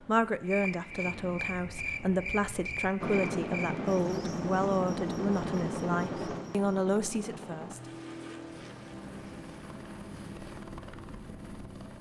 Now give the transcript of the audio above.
Margaret yearned after that old house and the placid tranquillity of that old, well-ordered, monotonous life. Being on a low seat at first,